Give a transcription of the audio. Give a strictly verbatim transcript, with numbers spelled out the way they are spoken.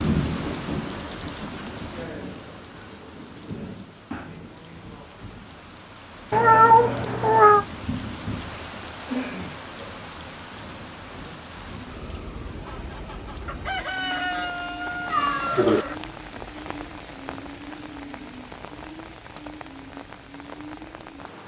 (no speech)